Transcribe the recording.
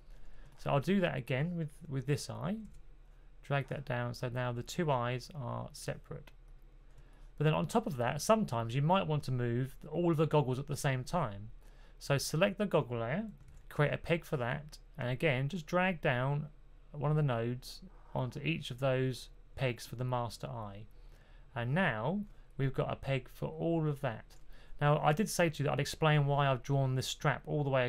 So I'll do that again with this eye. Drag that down so now the two eyes are separate. But then on top of that, sometimes you might want to move all of the goggles at the same time. So select the goggle layer, create a peg for that, and again just drag down one of the nodes onto each of those pegs for the master eye. And now we've got a peg for all of that. Now I did say to you that I'd explain why I've drawn this strap all the way